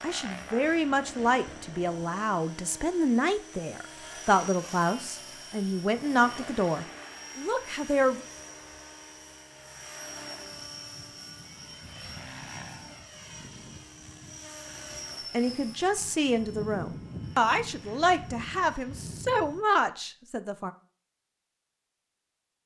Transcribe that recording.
I should very much like to be allowed to spend the night there, thought Little Klaus, and he went and knocked at the door. Look how they're... And he could just see into the room. I should like to have him so much, said the farmer.